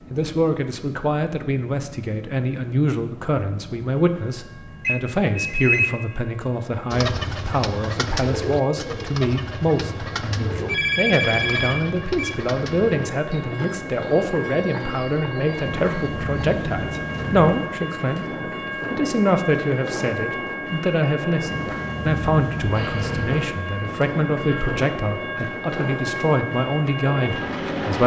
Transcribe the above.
In this work it is required that we investigate any unusual occurrence we may witness, and a face peering from the pinnacle of the high tower of the palace was, to me, most unusual. They have had me down in the pits below the buildings helping them mix their awful radium powder and make their terrible projectiles. No, she exclaimed, it is enough that you have said it, and that I have listened. And I found to my consternation that a fragment of the projectile had utterly destroyed my only guide, as well